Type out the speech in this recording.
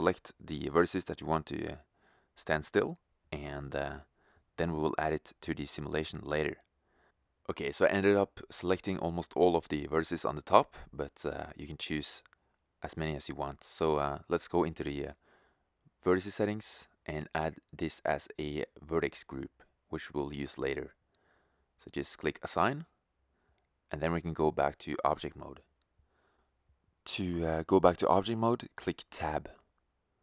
select the vertices that you want to stand still, and then we will add it to the simulation later. Okay, so I ended up selecting almost all of the vertices on the top, but you can choose as many as you want. So let's go into the vertices settings and add this as a vertex group, which we'll use later. So just click assign, and then we can go back to object mode. To go back to object mode, click tab.